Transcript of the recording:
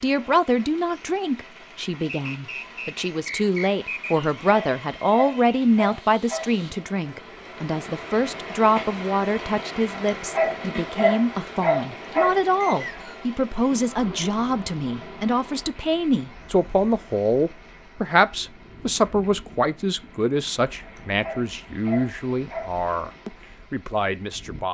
"Dear brother, do not drink," she began, but she was too late, for her brother had already knelt by the stream to drink, and as the first drop of water touched his lips he became a fawn. "Not at all. He proposes a job to me, and offers to pay me." So upon the whole, perhaps the supper was quite as good as such matters usually are, replied Mr. Bob.